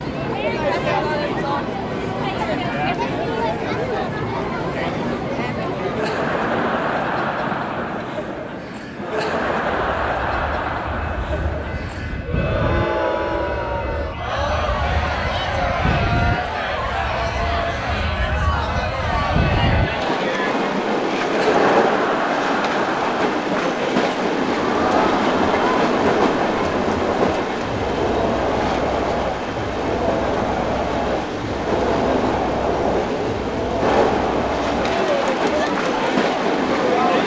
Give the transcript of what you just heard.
(no speech)